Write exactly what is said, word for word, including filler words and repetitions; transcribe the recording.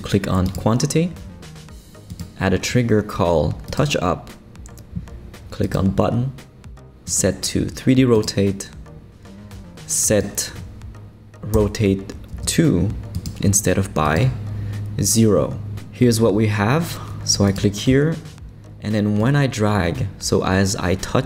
Click on quantity, add a trigger called touch up, click on button, set to three D rotate, set rotate to instead of by zero. Here's what we have. So I click here, and then when I drag, so as I touch